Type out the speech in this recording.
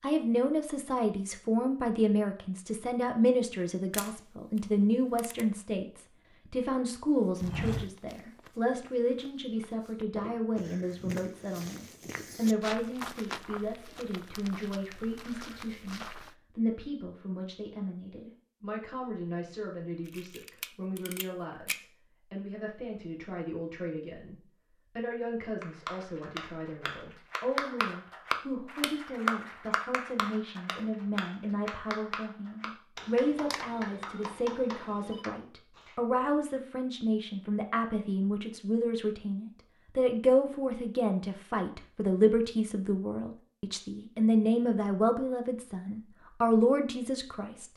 I have known of societies formed by the Americans to send out ministers of the gospel into the new western states, to found schools and churches there, lest religion should be suffered to die away in those remote settlements, and the rising states be less fitted to enjoy free institutions than the people from which they emanated. My comrade and I served under the Dusuk when we were mere lads, and we have a fancy to try the old trade again. And our young cousins also want to try their mettle. O Lord, who holdest aloof the hearts of nations and of men in thy powerful hand, raise up allies to the sacred cause of right. Arouse the French nation from the apathy in which its rulers retain it, that it go forth again to fight for the liberties of the world. Beseech thee, in the name of thy well-beloved Son, our Lord Jesus Christ,